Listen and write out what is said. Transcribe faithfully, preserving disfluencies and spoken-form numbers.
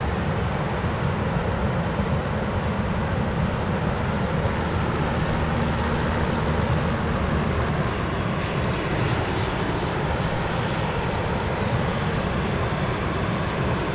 (no speech)